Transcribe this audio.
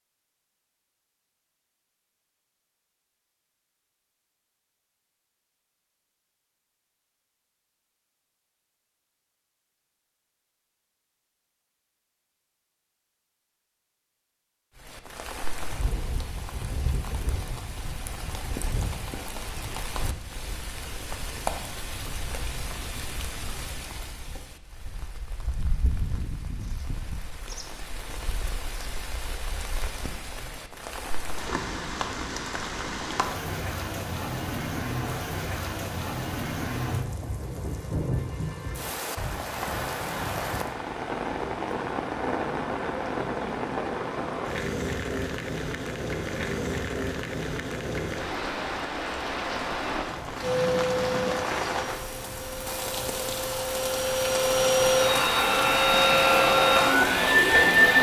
(no speech)